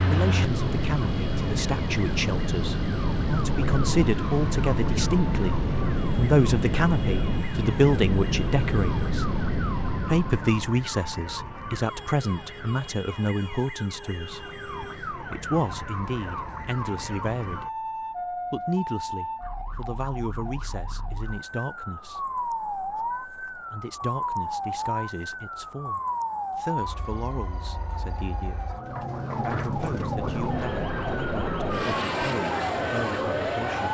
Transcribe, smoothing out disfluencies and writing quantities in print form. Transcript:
Relations of the canopy to the statue it shelters are to be considered altogether distinctly from those of the canopy to the building which it decorates. The shape of these recesses is at present a matter of no importance to us. It was, indeed, endlessly varied, but needlessly, for the value of a recess is in its darkness, and its darkness disguises its form. "Thirst for laurels," said the Idiot, "and I propose that you and I collect one to the British poets for early publication."